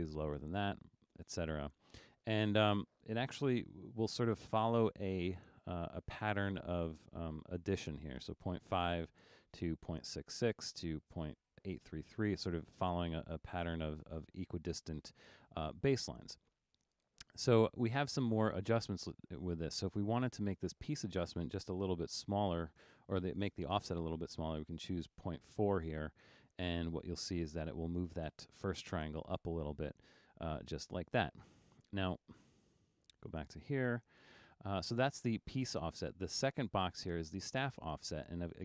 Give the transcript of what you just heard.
is lower than that, etc. And it actually will sort of follow a pattern of addition here. So 0.5 to 0.66 to 0.833, sort of following a pattern of equidistant baselines. So we have some more adjustments with this. So if we wanted to make this piece adjustment just a little bit smaller, or make the offset a little bit smaller, we can choose 0.4 here. And what you'll see is that it will move that first triangle up a little bit, just like that. Now, go back to here. So that's the piece offset. The second box here is the staff offset. And